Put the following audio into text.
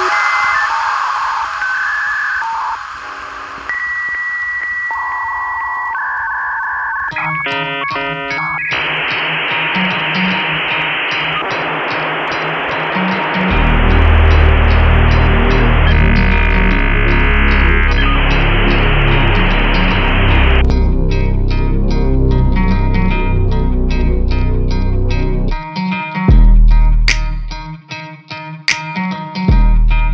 (no speech)